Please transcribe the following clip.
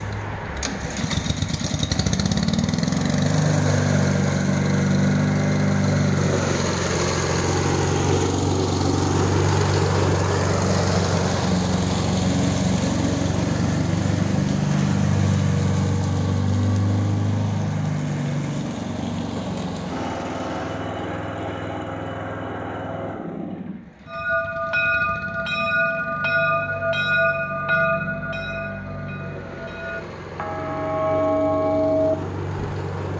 (no speech)